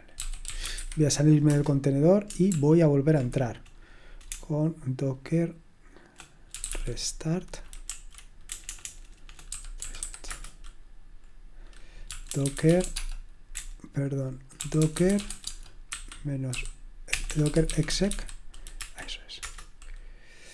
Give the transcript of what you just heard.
Voy a salirme del contenedor y voy a volver a entrar con docker restart, docker exec, eso es.